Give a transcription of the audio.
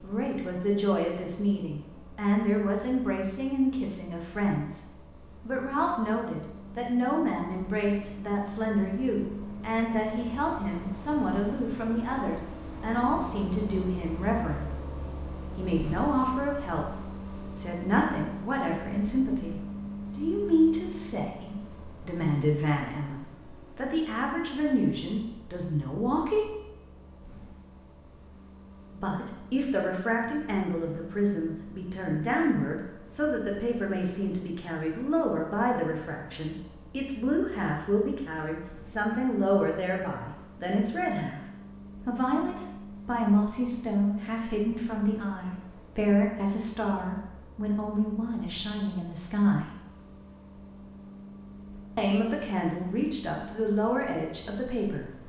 Great was the joy at this meeting, and there was embracing and kissing of friends. But Ralph noted that no man embraced that slender youth, and that he held him somewhat aloof from the others, and all seemed to do him reverence. He made no offer of help, said nothing whatever in sympathy. "Do you mean to say," demanded Van Emmon, "that the average Venusian does no walking?" "But if the refracting angle of the prism be turned downward, so that the paper may seem to be carried lower by the refraction, its blue half will be carried something lower thereby than its red half." A violet by a mossy stone, half hidden from the eye, fair as a star when only one is shining in the sky. The flame of the candle reached up to the lower edge of the paper,